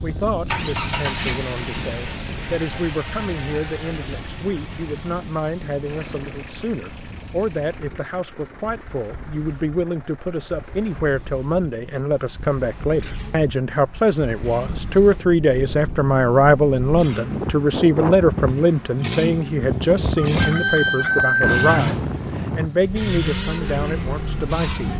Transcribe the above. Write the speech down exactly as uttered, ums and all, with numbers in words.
We thought, Missus Hampshire went on to say, that as we were coming here the end of next week, you would not mind having us a little sooner, or that, if the house were quite full, you would be willing to put us up anywhere till Monday and let us come back later. I imagined how pleasant it was, two or three days after my arrival in London, to receive a letter from Linton saying he had just seen in the papers that I had arrived, and begging me to come down at once to Vicey.